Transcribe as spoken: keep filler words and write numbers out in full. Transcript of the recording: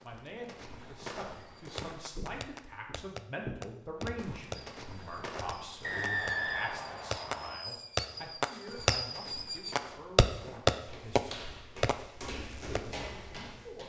My man took a step to some slight attacks of mental derangement, Murkoff soothed with a ghastly smile. I fear I must give the Earl Morgan his turn.